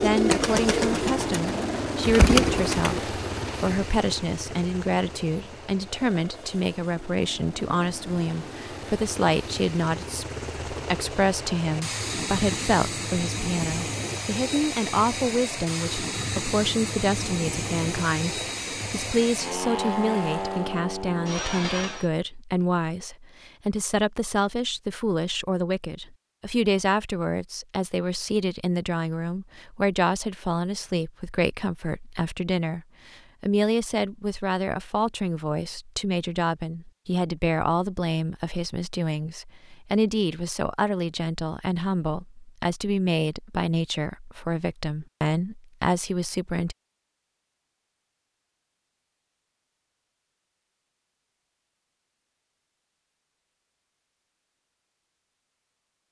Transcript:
Then, according to her custom, she rebuked herself for her pettishness and ingratitude, and determined to make a reparation to honest William for the slight she had not expressed to him, but had felt for his piano. The hidden and awful wisdom which apportions the destinies of mankind is pleased so to humiliate and cast down the tender, good, and wise, and to set up the selfish, the foolish, or the wicked. A few days afterwards, as they were seated in the drawing-room, where Jos had fallen asleep with great comfort after dinner, Amelia said with rather a faltering voice to Major Dobbin he had to bear all the blame of his misdoings, and indeed was so utterly gentle and humble as to be made by nature for a victim. And, as he was superintendent,